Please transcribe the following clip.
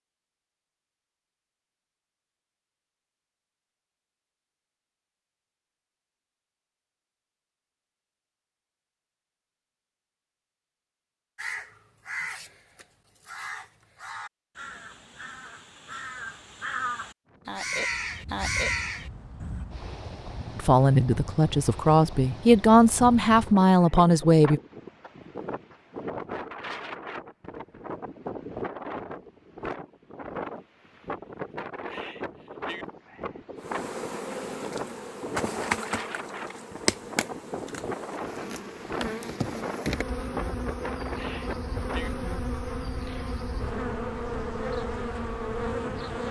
Fallen into the clutches of Crosby. He had gone some half-mile upon his way